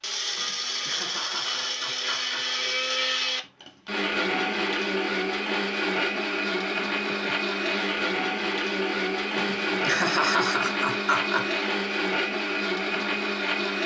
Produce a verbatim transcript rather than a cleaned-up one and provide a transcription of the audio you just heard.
(no speech)